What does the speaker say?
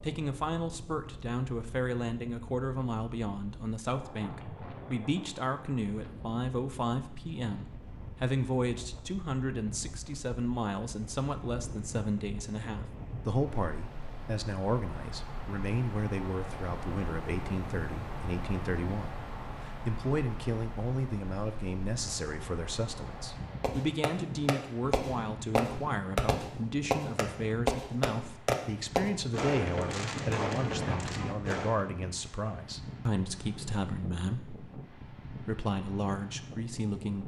Taking a final spurt down to a ferry landing a quarter of a mile beyond, on the south bank, we beached our canoe at 5:05 p.m., having voyaged 267 miles in somewhat less than 7 days and a half. The whole party, as now organized, remained where they were throughout the winter of 1830 and 1831, employed in killing only the amount of game necessary for their sustenance. We began to deem it worthwhile to inquire about the condition of affairs at the mouth. The experience of the day, however, had admonished them to be on their guard against surprise. Kindness Keeps Tavern, ma'am, replied a large, greasy-looking